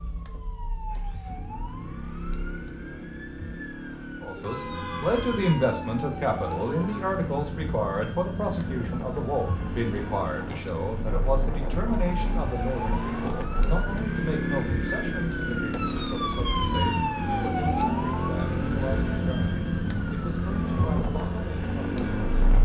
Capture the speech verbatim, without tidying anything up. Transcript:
led to the investment of capital in the articles required for the prosecution of the war, being required to show that it was the determination of the northern people not only to make no concessions to the grievances of the southern states, but to increase them to a large term. It was further to our proclamation of